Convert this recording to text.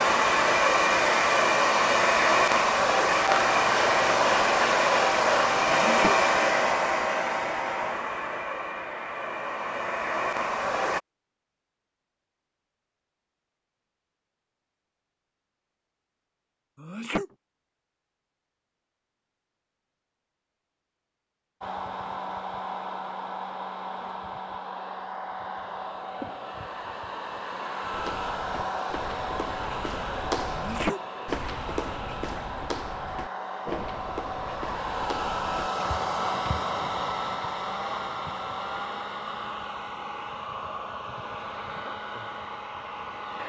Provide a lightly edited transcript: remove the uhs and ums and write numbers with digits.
(no speech)